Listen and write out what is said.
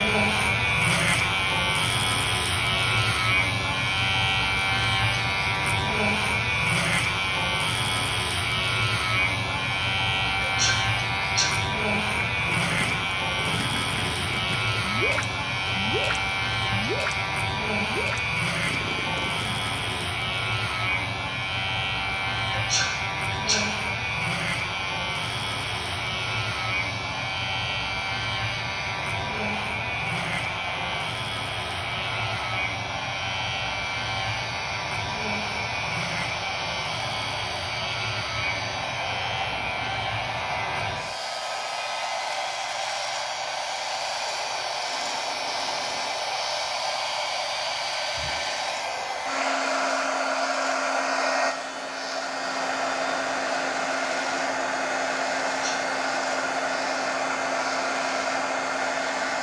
(no speech)